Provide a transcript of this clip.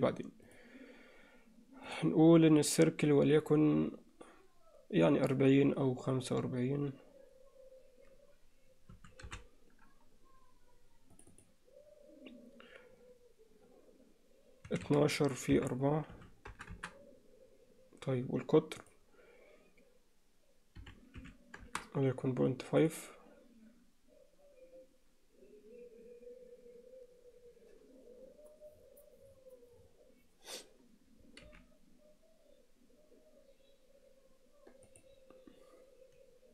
بعدين نقول ان السيركل وليكن يعني 40 او 45. اتناشر في 4. طيب والقطر وليكن 0.5.